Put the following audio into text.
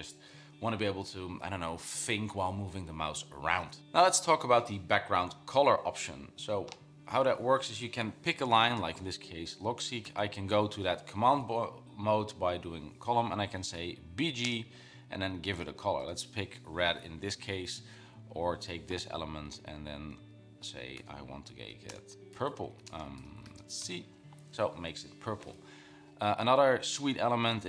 Just want to be able to, I don't know, think while moving the mouse around. Now let's talk about the background color option. So how that works is you can pick a line, like in this case Logseek. I can go to that command mode by doing column and I can say BG and then give it a color. Let's pick red in this case, or take this element and then say I want to make it purple. Let's see. So it makes it purple. Another sweet element